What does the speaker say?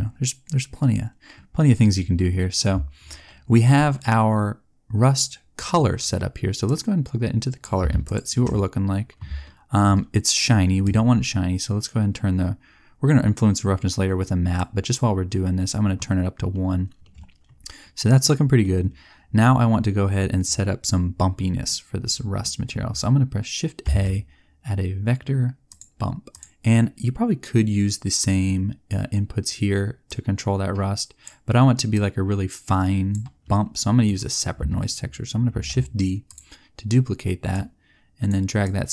There's plenty of things you can do here. So we have our Rust color set up here. So let's go ahead and plug that into the color input, see what we're looking like. It's shiny. We don't want it shiny, so let's go ahead and turn we're going to influence the roughness later with a map, but just while we're doing this, I'm going to turn it up to 1. So that's looking pretty good. Now I want to go ahead and set up some bumpiness for this Rust material. So I'm going to press Shift A, add a vector bump. And you probably could use the same inputs here to control that Rust, but I want it to be like a really fine bump. So I'm going to use a separate noise texture. So I'm going to press Shift D to duplicate that and then drag that